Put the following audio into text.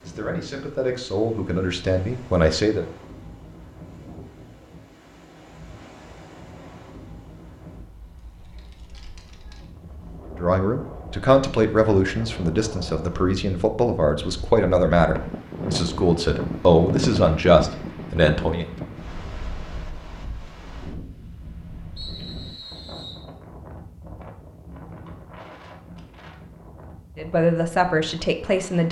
Is there any sympathetic soul who can understand me when I say that drawing room? To contemplate revolutions from the distance of the Parisian boulevards was quite another matter. Mrs. Gould said, "Oh, this is unjust," and Antonia, whether the supper should take place in the